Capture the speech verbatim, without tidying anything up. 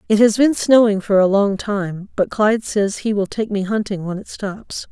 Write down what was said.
It has been snowing for a long time, but Clyde says he will take me hunting when it stops.